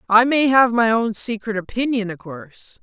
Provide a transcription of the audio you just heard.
I may have my own secret opinion, of course.